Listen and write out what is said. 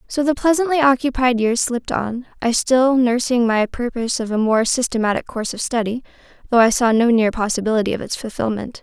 So the pleasantly occupied years slipped on, I still nursing my purpose of a more systematic course of study, though I saw no near possibility of its fulfillment.